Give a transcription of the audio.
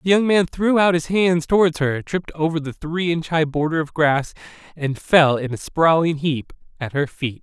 The young man threw out his hands towards her, tripped over the 3-inch high border of grass, and fell in a sprawling heap at her feet.